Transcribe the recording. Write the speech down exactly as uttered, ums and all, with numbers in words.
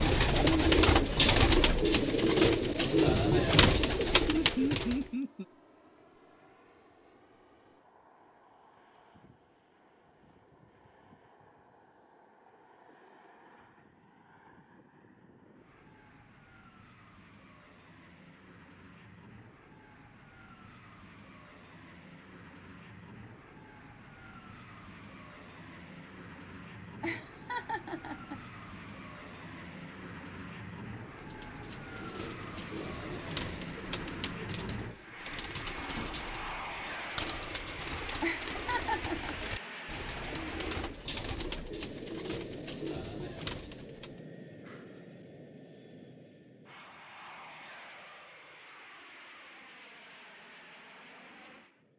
(no speech)